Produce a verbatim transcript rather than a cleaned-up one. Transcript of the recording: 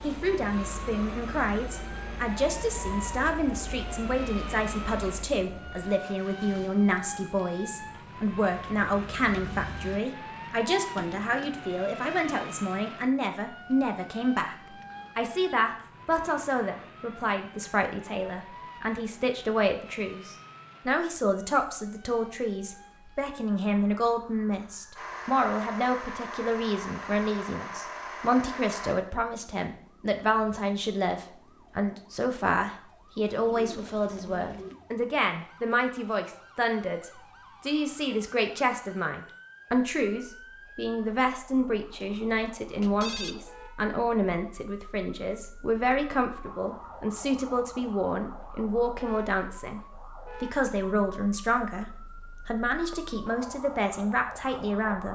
He threw down his spoon and cried, "I'd just as soon starve in the streets and wade in its icy puddles too, as live here with you and your nasty boys, and work in that old canning factory. I just wonder how you'd feel if I went out this morning and never, never came back." "I see that, but I'll sew them," replied the sprightly tailor, and he stitched away at the trews. Now he saw the tops of the tall trees beckoning him in a golden mist. Morrel had no particular reason for uneasiness. Monte Cristo had promised him that Valentine should live, and so far he had always fulfilled his word. And again the mighty voice thundered, "Do you see this great chest of mine?" And trews, being the vest and breeches united in one piece and ornamented with fringes, were very comfortable and suitable to be worn in walking or dancing. Because they were older and stronger, had managed to keep most of the bedding wrapped tightly around them.